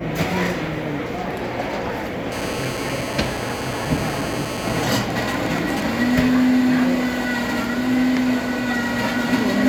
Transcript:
(no speech)